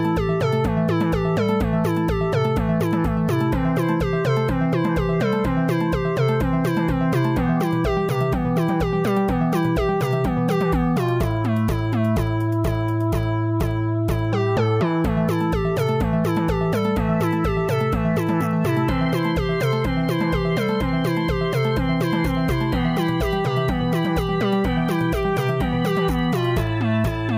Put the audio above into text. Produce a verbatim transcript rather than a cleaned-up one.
(no speech)